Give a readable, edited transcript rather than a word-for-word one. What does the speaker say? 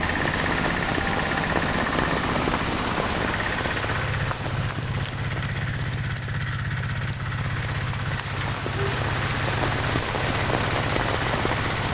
(no speech)